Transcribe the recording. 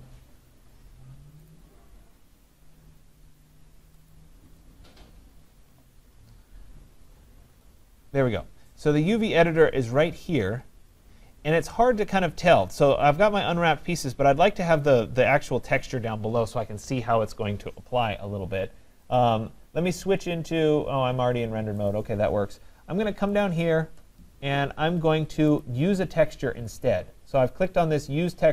There we go. So the UV editor is right here, and it's hard to kind of tell. So I've got my unwrapped pieces, but I'd like to have the actual texture down below so I can see how it's going to apply a little bit. Let me switch into, oh, I'm already in rendered mode. Okay, that works. I'm going to come down here, and I'm going to use a texture instead. So I've clicked on this Use Texture.